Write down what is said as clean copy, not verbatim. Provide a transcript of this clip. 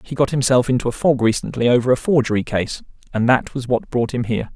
He got himself into a fog recently over a forgery case, and that was what brought him here.